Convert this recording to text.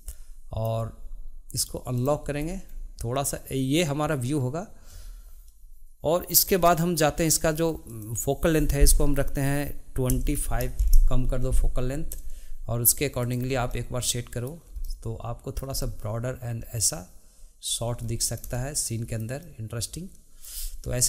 और इसको अनलॉक करेंगे थोड़ा सा, ये हमारा व्यू होगा। और इसके बाद हम जाते हैं, इसका जो फोकल लेंथ है इसको हम रखते हैं 25, कम कर दो फोकल लेंथ, और उसके अकॉर्डिंगली आप एक बार सेट करो तो आपको थोड़ा सा ब्रॉडर एंड ऐसा शॉट दिख सकता है सीन के अंदर, इंटरेस्टिंग। तो ऐसे